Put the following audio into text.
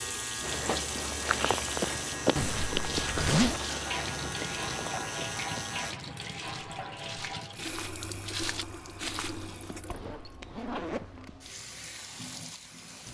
(no speech)